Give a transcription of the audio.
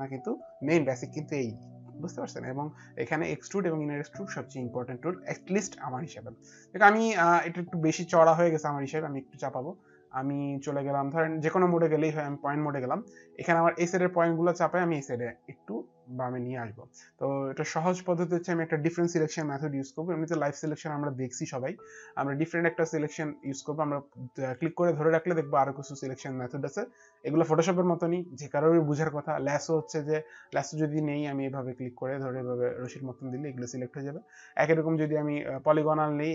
কিন্তু main basic কিন্তু এই, বুঝতে পারছেন? এবং এখানে এক্সট্রুড এবং ইনার এক্সট্রুড সবচেয়ে ইম্পর্টেন্ট টুল, অ্যাটলিস্ট আমার হিসাবে। দেখো আমি এটা একটু বেশি চড়া হয়ে গেছে আমার হিসাবে, আমি একটু চাপাবো। আমি চলে গেলাম, ধরেন যে কোনো মোডে গেলেই হয়, আমি পয়েন্ট মোডে গেলাম। এখানে আমার এই সাইডের পয়েন্টগুলো চাপাই আমি এই সাইডে একটু বামে নিয়ে আসবো। তো এটা সহজ পদ্ধতি হচ্ছে আমি একটা ডিফারেন্ট সিলেকশন মেথড ইউজ করবো। এমনিতে লাইভ সিলেকশন আমরা দেখছি সবাই, আমরা ডিফারেন্ট একটা সিলেকশন ইউজ করবো। আমরা ক্লিক করে ধরে রাখলে দেখবো আরো কিছু সিলেকশন মেথড আছে, এগুলো ফটোশপের মতনই, যে কারোরই বোঝার কথা। ল্যাসও হচ্ছে যে ল্যাসও যদি নেই আমি এইভাবে ক্লিক করে ধরে এভাবে রশির মতন দিলে এগুলো সিলেক্ট হয়ে যাবে। একই রকম যদি আমি পলিগনাল নেই,